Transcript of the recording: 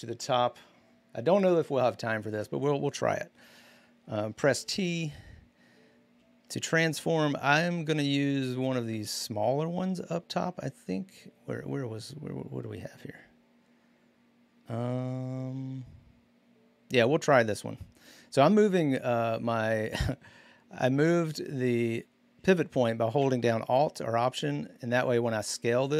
to the top. I don't know if we'll have time for this, but we'll try it. Press T to transform. I'm going to use one of these smaller ones up top, I think. What do we have here? Yeah, we'll try this one. So I'm moving I moved the pivot point by holding down Alt or Option, and that way when I scale this,